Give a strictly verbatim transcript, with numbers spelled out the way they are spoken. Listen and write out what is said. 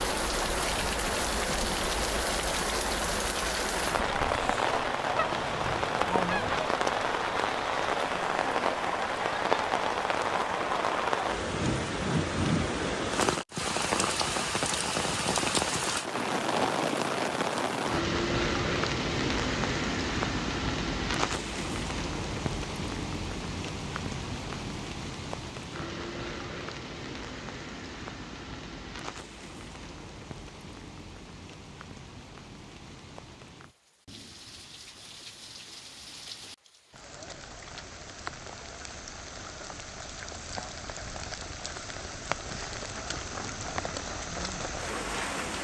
(no speech)